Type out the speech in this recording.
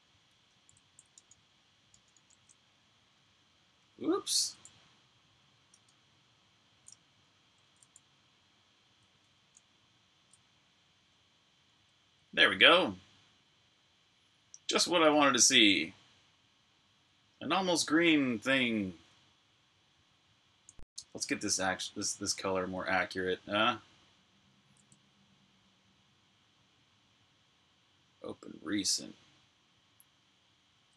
Oops. There we go. Just what I wanted to see. An almost green thing. Let's get this this color more accurate. Open recent.